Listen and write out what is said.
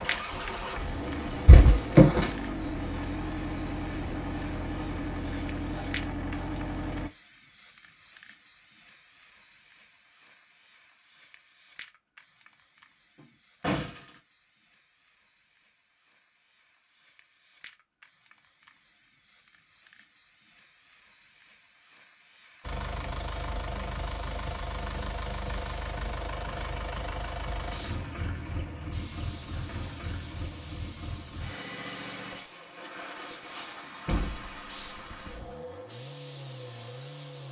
(no speech)